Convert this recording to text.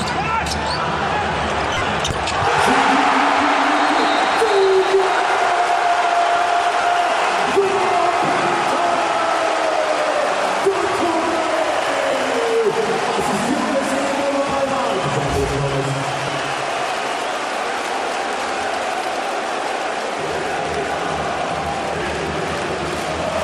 (no speech)